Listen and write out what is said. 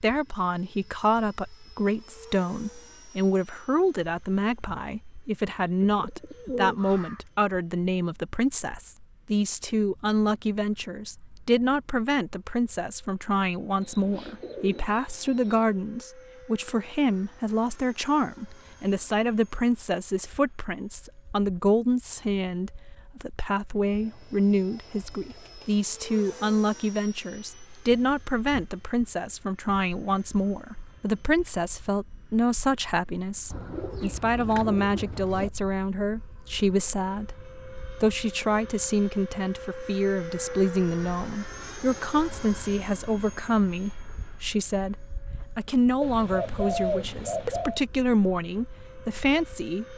Thereupon he caught up a great stone, and would have hurled it at the magpie if it had not at that moment uttered the name of the princess. These two unlucky ventures did not prevent the princess from trying once more. He passed through the gardens, which for him had lost their charm, and the sight of the princess's footprints on the golden sand of the pathway renewed his grief. These two unlucky ventures did not prevent the princess from trying once more, but the princess felt no such happiness. In spite of all the magic delights around her, she was sad, though she tried to seem content for fear of displeasing the gnome. "Your constancy has overcome me," she said. "I can no longer oppose your wishes. This particular morning the fancy